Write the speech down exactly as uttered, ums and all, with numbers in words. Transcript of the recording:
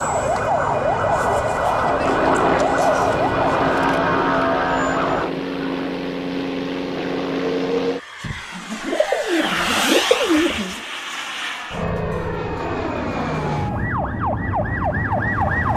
(no speech)